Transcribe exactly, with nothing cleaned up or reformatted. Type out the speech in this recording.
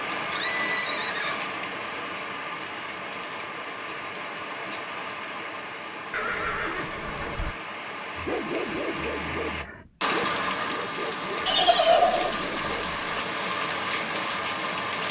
(no speech)